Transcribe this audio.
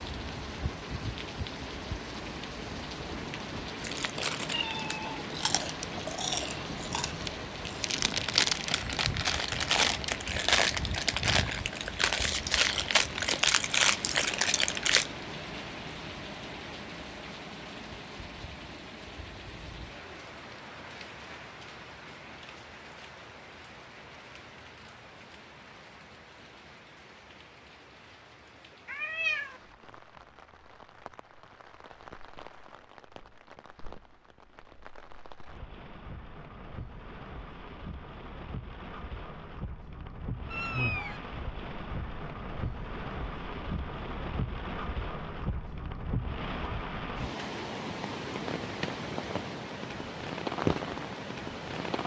(no speech)